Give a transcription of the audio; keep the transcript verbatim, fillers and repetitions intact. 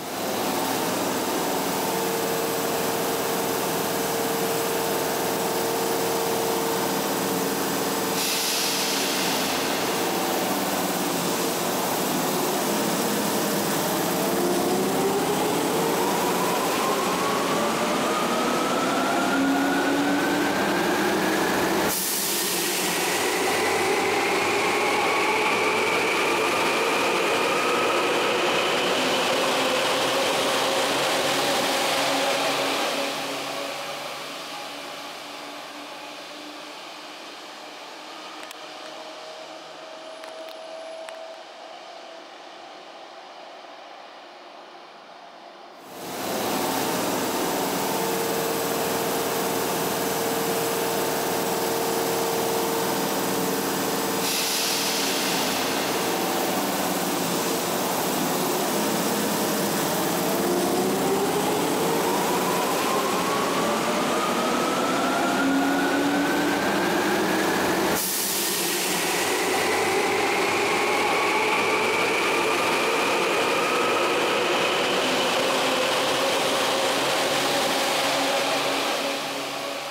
(no speech)